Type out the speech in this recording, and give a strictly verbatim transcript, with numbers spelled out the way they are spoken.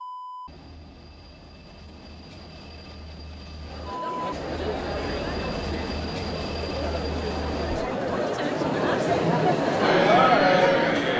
(no speech)